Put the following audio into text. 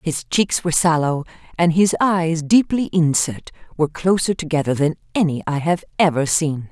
His cheeks were sallow, and his eyes, deeply inset, were closer together than any I have ever seen.